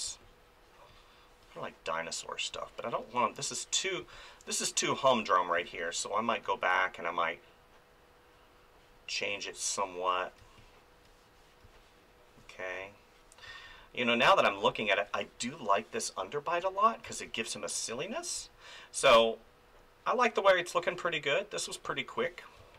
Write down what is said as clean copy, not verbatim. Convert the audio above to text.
I like dinosaur stuff, but I don't want, this is too humdrum right here, so I might go back and I might change it somewhat. Okay. You know, now that I'm looking at it, I do like this underbite a lot because it gives him a silliness. So I like the way it's looking pretty good. This was pretty quick.